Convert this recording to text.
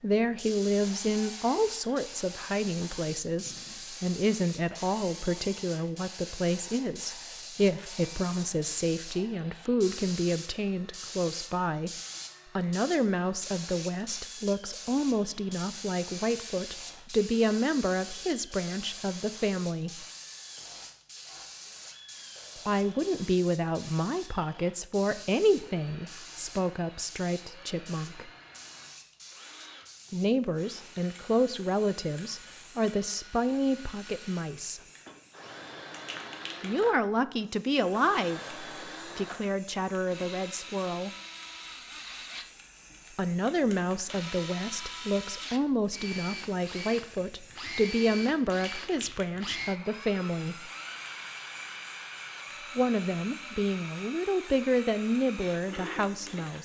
There he lives in all sorts of hiding places and isn't at all particular what the place is. If it promises safety and food can be obtained close by. Another mouse of the West looks almost enough like Whitefoot to be a member of his branch of the family. I wouldn't be without my pockets for anything, spoke up Striped Chipmunk. Neighbors and close relatives are the spiny pocket mice. You are lucky to be alive, declared Chatterer the Red Squirrel. Another mouse of the West looks almost enough like Whitefoot to be a member of his branch of the family. One of them being a little bigger than Nibbler the house mouse.